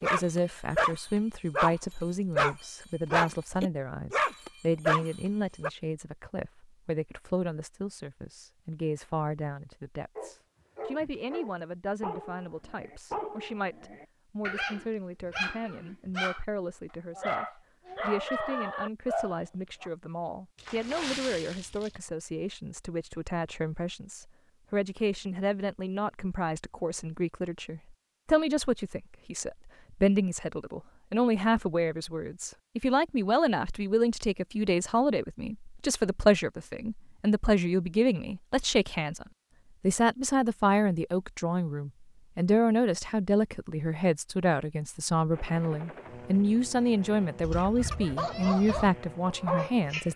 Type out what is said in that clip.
It was as if, after a swim through bright opposing waves, with a dazzle of sun in their eyes, they had gained an inlet in the shades of a cliff, where they could float on the still surface and gaze far down into the depths. She might be any one of a dozen definable types, or she might, more disconcertingly to her companion, and more perilously to herself, be a shifting and uncrystallized mixture of them all. She had no literary or historic associations to which to attach her impressions. Her education had evidently not comprised a course in Greek literature. "Tell me just what you think," he said, bending his head a little, and only half aware of his words. "If you like me well enough to be willing to take a few days' holiday with me, just for the pleasure of the thing, and the pleasure you'll be giving me, let's shake hands on it." They sat beside the fire in the oak drawing-room, and Darrow noticed how delicately her head stood out against the somber paneling, and mused on the enjoyment there would always be in the mere fact of watching her hands as